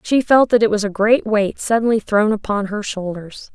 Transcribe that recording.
She felt that it was a great weight suddenly thrown upon her shoulders.